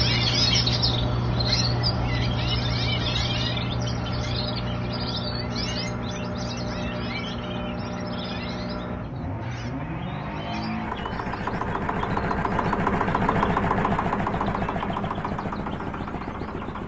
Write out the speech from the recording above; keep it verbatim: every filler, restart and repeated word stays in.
(no speech)